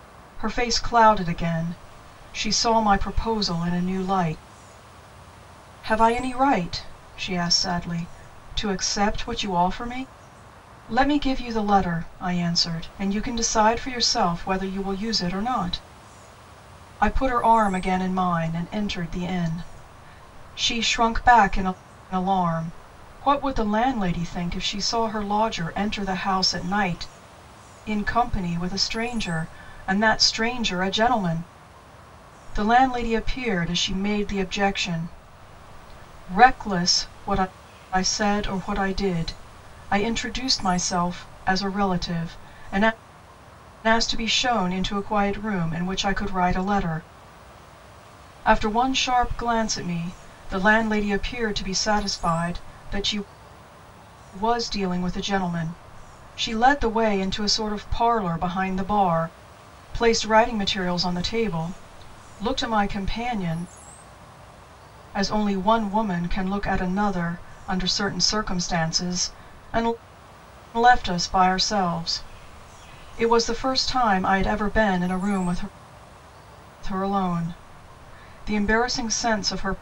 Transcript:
Her face clouded again. She saw my proposal in a new light. "Have I any right," she asked sadly, "to accept what you offer me?" "Let me give you the letter," I answered, "and you can decide for yourself whether you will use it or not." I put her arm again in mine and entered the inn. She shrunk back in alarm. What would the landlady think if she saw her lodger enter the house at night in company with a stranger, and that stranger a gentleman? The landlady appeared as she made the objection. Reckless what I said or what I did, I introduced myself as a relative, and asked to be shown into a quiet room in which I could write a letter. After one sharp glance at me, the landlady appeared to be satisfied that she was dealing with a gentleman. She led the way into a sort of parlor behind the bar, placed writing materials on the table, looked at my companion as only one woman can look at another under certain circumstances, and left us by ourselves. It was the first time I had ever been in a room with her alone. The embarrassing sense of her